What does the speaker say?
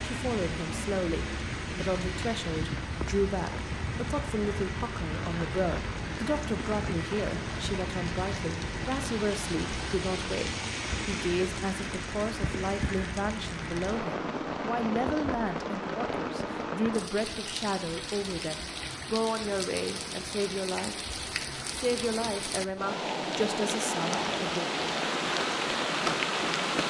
She followed him slowly, but on the threshold drew back, a thoughtful little pucker on her brow. "The doctor brought me here," she went on brightly. "Perhaps you were asleep, did not wake." He gazed as if the course of life lay vanishing below him, while level land and waters drew the breadth of shadow over them. "Go on your way and save your life. Save your life, Erema, just as the sun would."